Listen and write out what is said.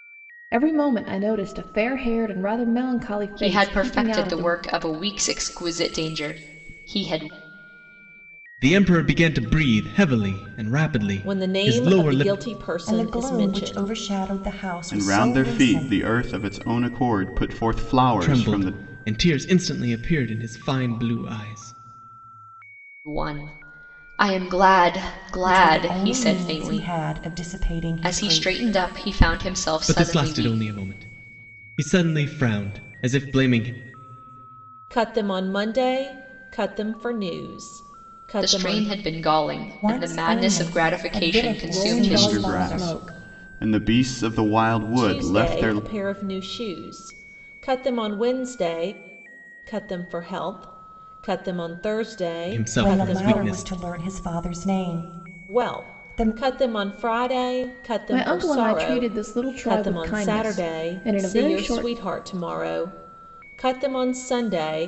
Every moment I noticed a fair-haired and rather melancholy face. He had perfected the work of a week's exquisite danger. The Emperor began to breathe heavily and rapidly. When the name of the guilty person and the glow is mentioned, which overshadowed the house, and round their feet the earth of its own accord put forth flowers trembled, from the... and tears instantly appeared in his fine blue eyes. I am glad, he said faintly. As he straightened up, he found himself suddenly... But this lasted only a moment. He suddenly frowned, as if blaming him. Cut them on Monday, cut them for news. The strain had been galling, and the madness of gratification consumed his grass. And the beasts of the wild wood left their... a pair of new shoes. Cut them on Wednesday, cut them for health. Cut them on Thursday. Himself for his weakness. To learn his father's name. Well, cut them on Friday. Cut them for sorrow. My uncle and I treated this little tribe with kindness. Cut them on Saturday. And in a very short... See your sweetheart tomorrow. Cut them on Sunday.